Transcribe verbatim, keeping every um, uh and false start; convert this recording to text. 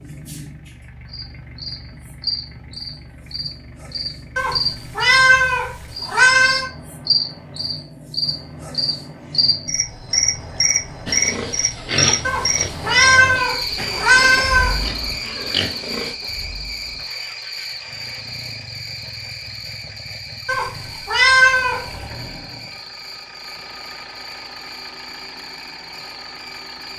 (no speech)